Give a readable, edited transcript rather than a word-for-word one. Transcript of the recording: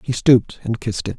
He stooped and kissed it.